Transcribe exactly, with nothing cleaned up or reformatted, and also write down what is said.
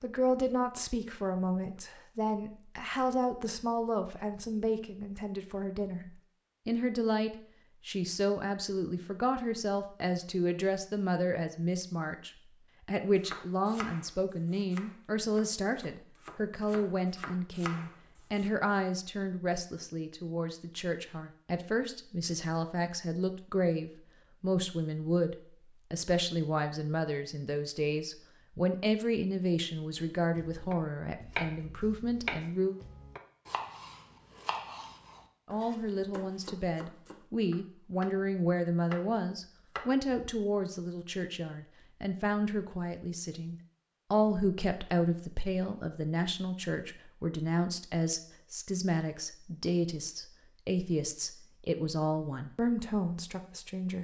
The girl did not speak for a moment, then held out the small loaf and some bacon intended for her dinner. In her delight she so absolutely forgot herself as to address the mother as Miss March, at which long unspoken name Ursula started, her color went and came, and her eyes turned restlessly towards the church hearth. At first Missus Halifax had looked grave. Most women would, especially wives and mothers in those days, when every innovation was regarded with horror, and improvement and ruin all her little ones to bed. We, wondering where the mother was, went out towards the little churchyard, and found her quietly sitting. All who kept out of the pale of the national church were denounced as schismatics, deistists, atheists. It was all one. A firm tone struck the stranger.